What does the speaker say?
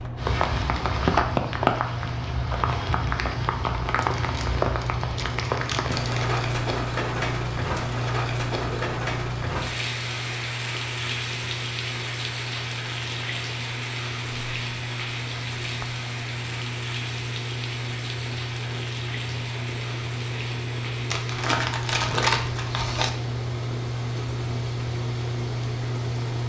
(no speech)